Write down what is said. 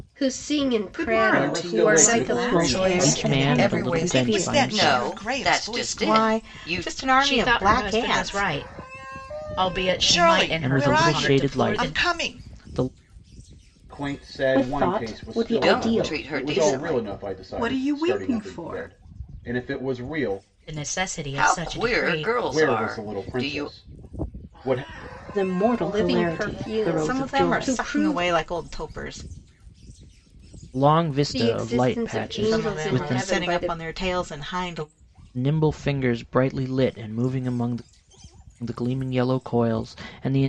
who sing and prattle, who are like a each man every way that he said no. That's just it. Why, just an army of black ants. Right. Albeit she might in her shaded light. I'm coming. The quaint, sad wine taste was still don't treat her decently. Real enough, I decided. What are you weeping for? And if it was real, the necessity of such a decree. Girls are. Do you? What? The mortal living perfume. Some of them are sucking away like old topers. Long vista of light patches, with them setting up on their tails and hind nimble fingers brightly lit and moving among the gleaming yellow coils, and the